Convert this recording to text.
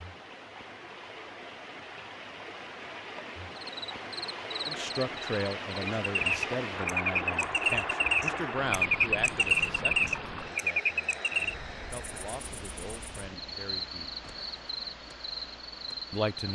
Struck trail of another instead of the one I wanted to catch. Mr. Brown, who acted as the second felt the loss of his old friend very deep. I'd like to